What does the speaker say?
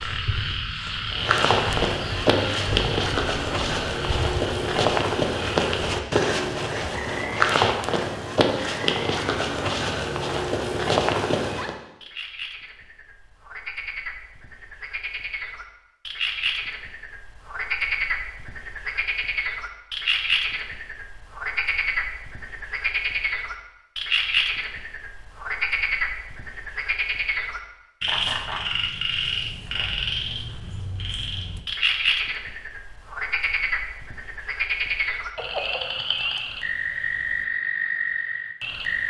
(no speech)